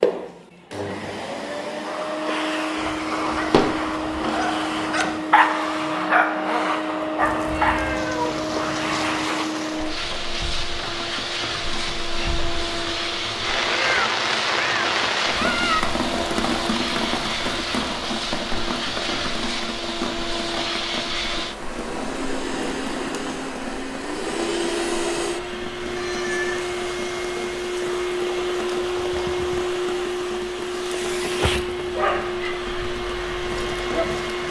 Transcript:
(no speech)